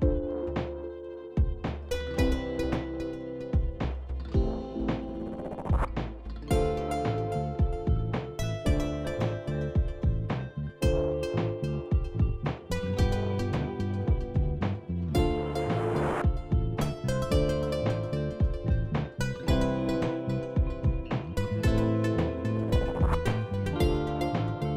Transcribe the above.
(no speech)